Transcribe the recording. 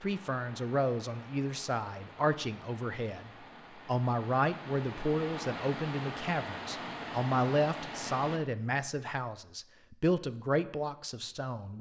Tree ferns arose on either side, arching overhead. On my right were the portals that opened into caverns. On my left, solid and massive houses, built of great blocks of stone,